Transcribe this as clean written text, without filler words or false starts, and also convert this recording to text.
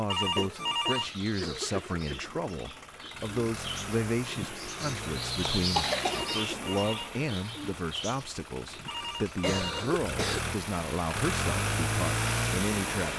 cause of those fresh years of suffering and trouble, of those vivacious conflicts between the first love and the first obstacles, that the young girl does not allow herself to be caught in any trap